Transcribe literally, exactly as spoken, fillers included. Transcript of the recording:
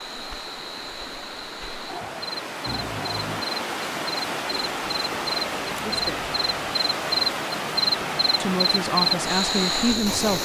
To Mota's office asking if he himself